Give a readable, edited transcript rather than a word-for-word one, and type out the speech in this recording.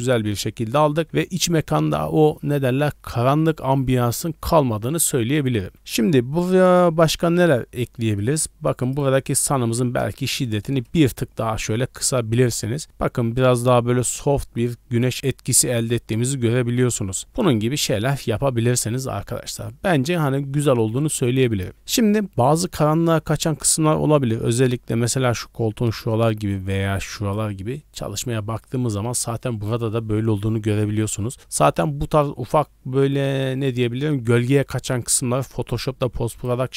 güzel bir şekilde aldık ve iç mekanda o ne derler karanlık ambiyansın kalmadığını söyleyebilirim. Şimdi buraya başka neler ekleyebiliriz? Bakın buradaki sun'ımızın belki şiddetini bir tık daha şöyle kısabilirsiniz. Bakın biraz daha böyle soft bir güneş etkisi elde ettiğimizi görebiliyorsunuz. Bunun gibi şeyler yapabilirsiniz arkadaşlar. Bence hani güzel olduğunu söyleyebilirim. Şimdi bazı karanlığa kaçan kısımlar olabilir. Özellikle mesela şu koltuğun şuralar gibi veya şuralar gibi çalışmaya baktığımız zaman zaten burada da böyle olduğunu görebiliyorsunuz. Zaten bu tarz ufak böyle ne diyebilirim gölgeye kaçan kısımlar Photoshop'ta post production